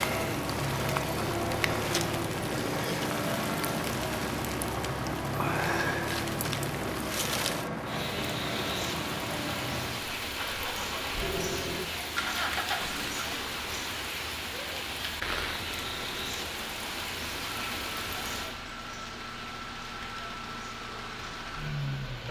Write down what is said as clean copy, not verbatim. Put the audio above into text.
(no speech)